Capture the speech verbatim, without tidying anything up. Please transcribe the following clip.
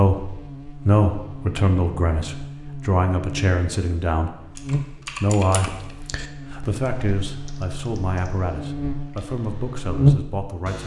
"Oh, no," returned old Grannis, drawing up a chair and sitting down. "No, I... The fact is, I've sold my apparatus. A firm of booksellers has bought the rights